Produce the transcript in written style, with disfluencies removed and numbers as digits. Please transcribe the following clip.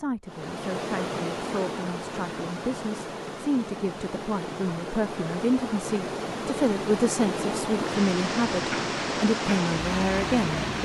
sight of him so frankly absorbed in his trifling business seemed to give to the quiet room a perfume of intimacy, to fill it with a sense of sweet familiar habit, and it came over her again